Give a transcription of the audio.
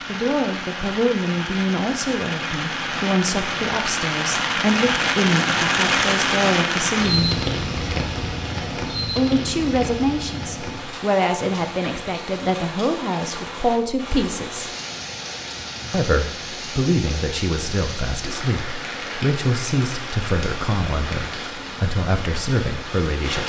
The door of the pavilion being also open, he went softly upstairs, and looked in at the half-closed door of the saloon. Only 2 resignations, whereas it had been expected that the whole house would fall to pieces. However, believing that she was still fast asleep, Rachel ceased to further call on her, until after serving her ladyship